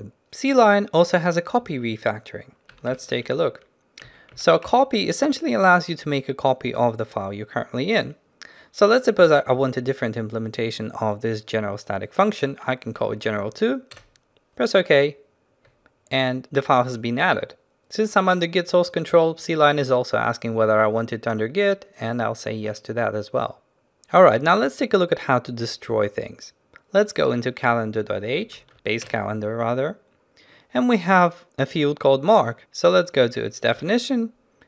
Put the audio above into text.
CLion also has a copy refactoring. Let's take a look. So a copy essentially allows you to make a copy of the file you're currently in. So let's suppose I want a different implementation of this general static function. I can call it general2, press OK, and the file has been added. Since I'm under Git source control, CLion is also asking whether I want it under Git, and I'll say yes to that as well. Alright, now let's take a look at how to destroy things. Let's go into calendar.h, base calendar rather, and we have a field called mark. So let's go to its definition,